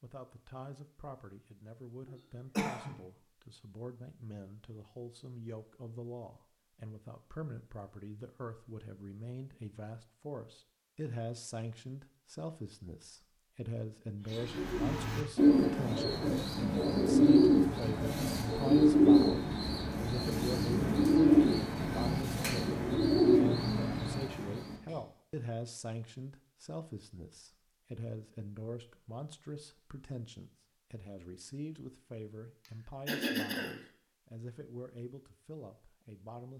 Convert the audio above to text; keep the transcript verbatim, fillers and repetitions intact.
Without the ties of property, it never would have been possible to subordinate men to the wholesome yoke of the law, and without permanent property the earth would have remained a vast forest. It has sanctioned selfishness. It has endorsed monstrous attention and saved the favor of pious power, as if it were a to satiate hell. It has sanctioned selfishness. It has endorsed monstrous pretensions. It has received with favor impious vows, as if it were able to fill up a bottomless